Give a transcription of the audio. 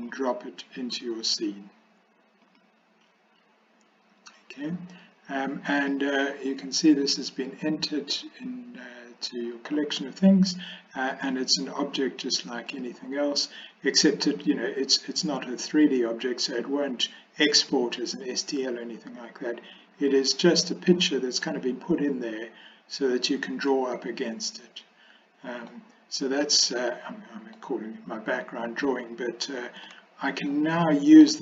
and drop it into your scene. Okay, and you can see this has been entered to your collection of things, and it's an object just like anything else, except that it's not a 3D object, so it won't export as an STL or anything like that. It is just a picture that's kind of been put in there so that you can draw up against it. So that's I'm calling it my background drawing, but I can now use